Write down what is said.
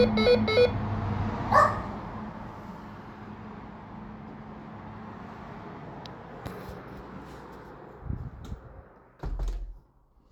(no speech)